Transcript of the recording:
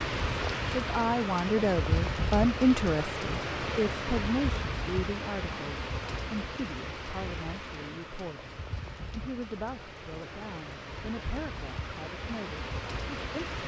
His eye wandered over, uninterested, its pugnacious leading articles and hideous parliamentary reports, and he was about to throw it down when a paragraph caught his notice, which instantly